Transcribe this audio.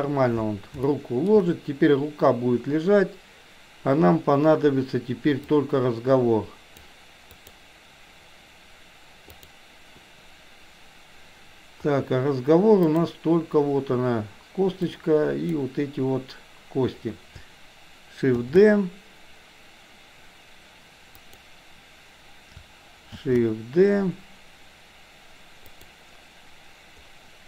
Нормально он руку ложит. Теперь рука будет лежать. А нам понадобится теперь только разговор. Так, а разговор у нас только вот она, косточка и вот эти вот кости. Shift-D. Shift-D.